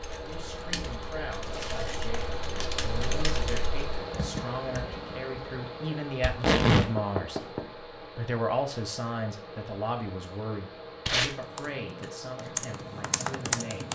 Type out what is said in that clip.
Those screaming crowds outside the jail, the noise of their hatred was strong enough to carry through even the atmosphere of Mars. But there were also signs that the lobby was worried, as if afraid that some attempt might still be made